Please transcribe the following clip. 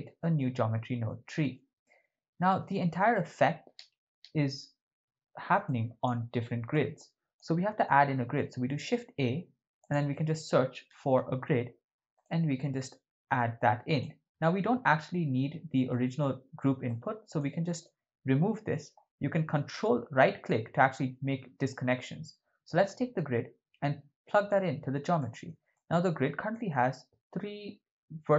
a new geometry node tree. Now the entire effect is happening on different grids. So we have to add in a grid. So we do Shift A, and then we can just search for a grid, and we can just add that in. Now we don't actually need the original group input, so we can just remove this. You can control right click to actually make disconnections. So let's take the grid and plug that into the geometry. Now the grid currently has 3